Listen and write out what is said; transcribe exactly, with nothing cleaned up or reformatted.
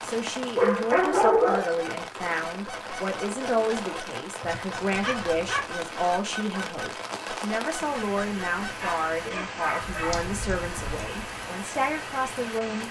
So she enjoyed herself heartily and found, what isn't always the case, that her granted wish was all she had hoped. She never saw Laurie mount guard in the hall to warn the servants away. When he staggered across the room